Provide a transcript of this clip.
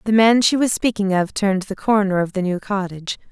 The man she was speaking of turned the corner of the new cottage,